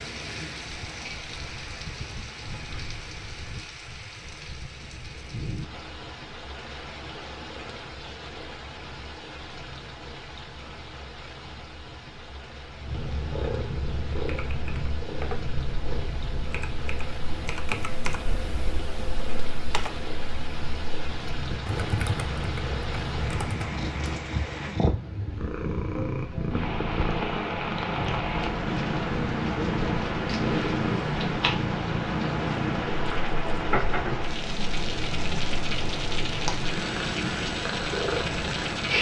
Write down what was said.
(no speech)